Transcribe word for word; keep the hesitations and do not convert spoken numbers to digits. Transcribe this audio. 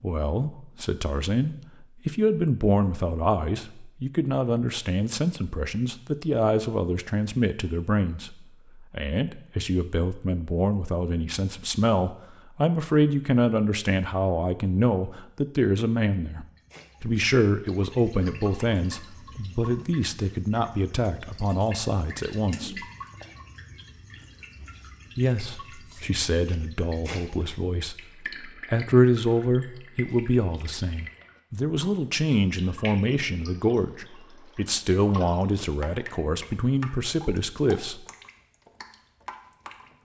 "Well," said Tarzan, "if you had been born without eyes you could not understand the sense impressions that the eyes of others transmit to their brains, and as you have both been born without any sense of smell I am afraid you cannot understand how I can know that there is a man there." To be sure it was open at both ends, but at least they could not be attacked upon all sides at once. "Yes," she said in a dull, hopeless voice, "after it is over it will be all the same." There was little change in the formation of the gorge. It still wound its erratic course between precipitous cliffs.